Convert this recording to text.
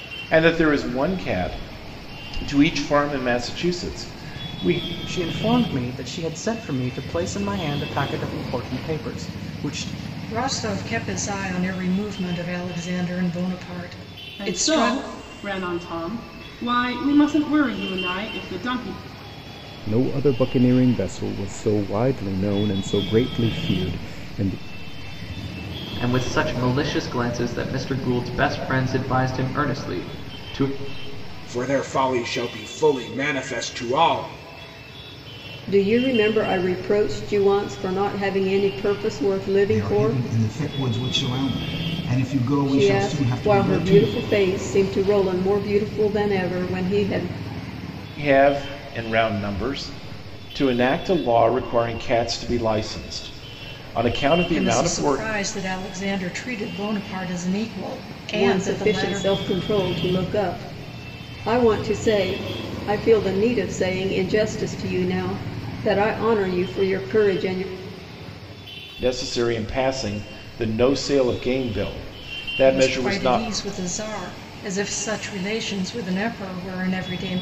and that there is one cat to each farm in Massachusetts. She informed me that she had sent for me to place in my hand a packet of important papers, which... Rostov kept his eye on every movement of Alexander and Bonaparte. And so, ran on Tom, why, we mustn't worry, you and I, if the donkey... No other buccaneering vessel was so widely known and so greatly feared, and with such malicious glances that Mr. Gould's best friends advised him earnestly to... For their folly shall be fully manifest to all. Do you remember I reproached you once for not having any purpose worth living for? In the thick woods which surround them. And if you go, we shall soon have to... while her beautiful face seemed to Roland more beautiful than ever when he had... Have, in round numbers, to enact a law requiring cats to be licensed. On account of the amount of work... I was surprised that Alexander treated Bonaparte as an equal, and sufficient self-control to look up. I want to say, I feel the need of saying in justice to you now, that I honor you for your courage and your... Necessary in passing the no sale of game bill. That measure was not... He was quite at ease with the Tsar, as if such relations with an emperor were an everyday